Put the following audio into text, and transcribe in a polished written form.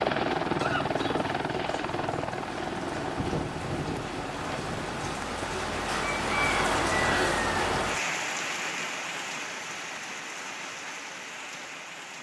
(no speech)